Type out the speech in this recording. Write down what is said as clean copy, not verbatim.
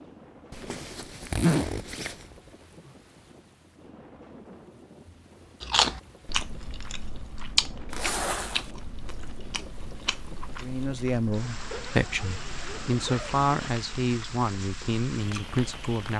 Green as the emerald. Perfection. Insofar as he is one with him in the principle of